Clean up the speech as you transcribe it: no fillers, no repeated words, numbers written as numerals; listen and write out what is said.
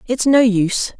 It's no use.